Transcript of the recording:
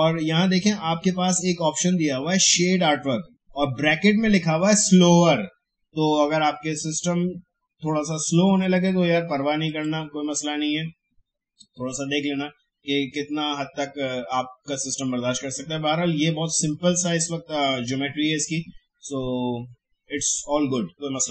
और यहाँ देखें आपके पास एक ऑप्शन दिया हुआ है शेड आर्टवर्क और ब्रैकेट में लिखा हुआ है स्लोअर। तो अगर आपके सिस्टम थोड़ा सा स्लो होने लगे तो यार परवाह नहीं करना, कोई मसला नहीं है, थोड़ा सा देख लेना कि कितना हद तक आपका सिस्टम बर्दाश्त कर सकता है। बहरहाल ये बहुत सिंपल सा इस वक्त ज्योमेट्री है इसकी, सो इट्स ऑल गुड, कोई मसला